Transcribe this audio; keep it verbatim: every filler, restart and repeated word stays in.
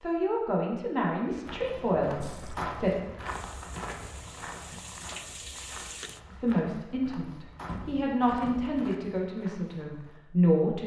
So you're going to marry Miss Trefoil, said the most intimate. He had not intended to go to Mistletoe, nor to